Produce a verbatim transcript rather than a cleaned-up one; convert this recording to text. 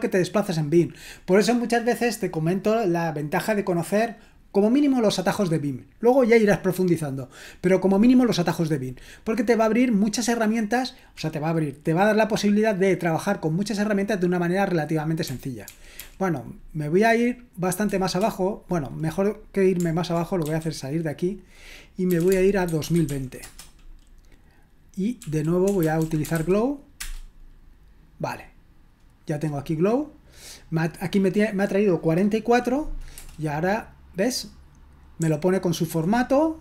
que te desplazas en Vim. Por eso muchas veces te comento la ventaja de conocer como mínimo los atajos de Vim. Luego ya irás profundizando, pero como mínimo los atajos de Vim, porque te va a abrir muchas herramientas, o sea, te va a abrir, te va a dar la posibilidad de trabajar con muchas herramientas de una manera relativamente sencilla. Bueno, me voy a ir bastante más abajo, bueno, mejor que irme más abajo, lo voy a hacer salir de aquí y me voy a ir a dos mil veinte. Y de nuevo voy a utilizar Glow. Vale, ya tengo aquí Glow. Aquí me, me ha traído cuarenta y cuatro y ahora, ¿ves? Me lo pone con su formato,